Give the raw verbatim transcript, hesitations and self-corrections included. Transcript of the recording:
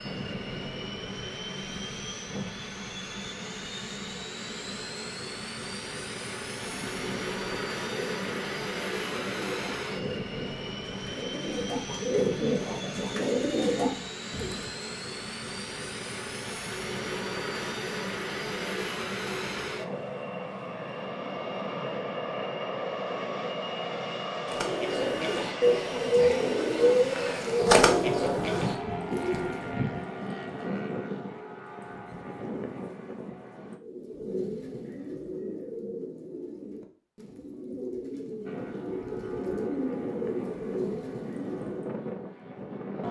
(no speech)